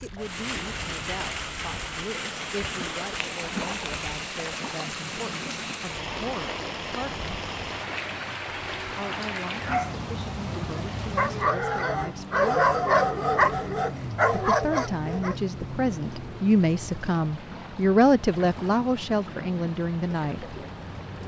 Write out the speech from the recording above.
It would be, no doubt, possibly, if we like to go into about affairs of vast importance, a reform of the Department. Are our lives sufficiently devoted to us to risk their lives for us? But the third time, which is the present, you may succumb. Your relative left La Rochelle for England during the night.